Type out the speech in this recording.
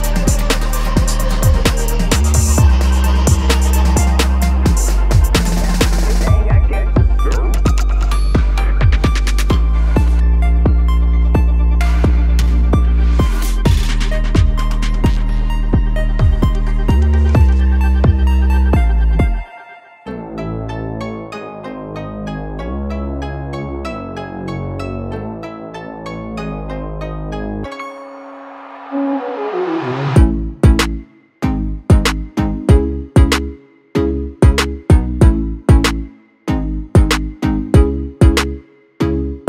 (no speech)